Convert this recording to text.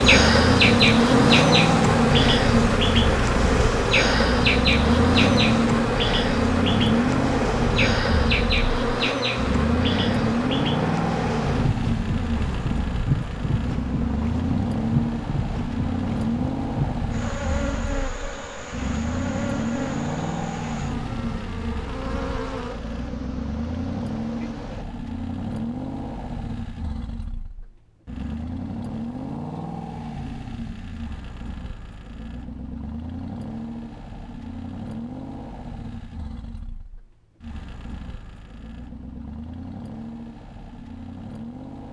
(no speech)